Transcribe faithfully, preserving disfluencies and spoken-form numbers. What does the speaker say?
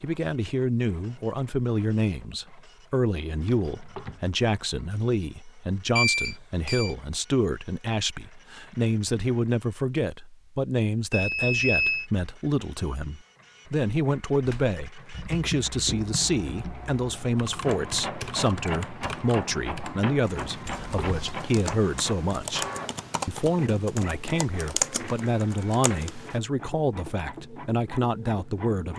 he began to hear new or unfamiliar names. Early and Ewell, and Jackson and Lee, and Johnston and Hill and Stewart and Ashby, names that he would never forget, but names that as yet meant little to him. Then he went toward the bay, anxious to see the sea and those famous forts, Sumter, Moultrie, and the others, of which he had heard so much. Informed of it when I came here, but Madame Delaunay has recalled the fact, and I cannot doubt the word of